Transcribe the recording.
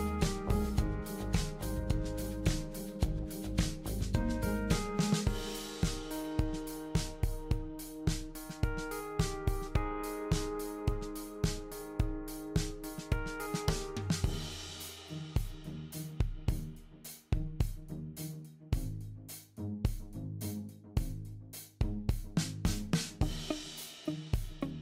(no speech)